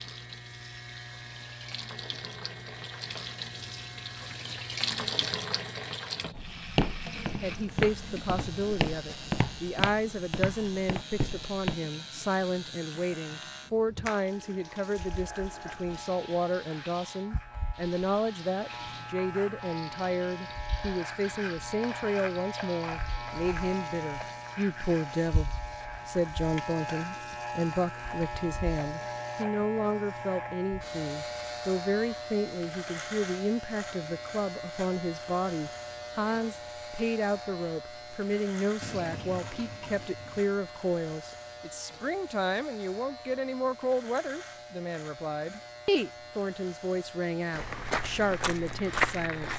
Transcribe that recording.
Had he faced the possibility of it? The eyes of a dozen men fixed upon him, silent and waiting. 4 times he had covered the distance between Saltwater and Dawson, and the knowledge that, jaded and tired, he was facing the same trail once more made him bitter. "You poor devil," said John Thornton, and Buck licked his hand. He no longer felt anything, though very faintly he could hear the impact of the club upon his body. Hans paid out the rope, permitting no slack, while Pete kept it clear of coils. "It's springtime, and you won't get any more cold weather," the man replied. "Pete!" Thornton's voice rang out, sharp in the tense silence.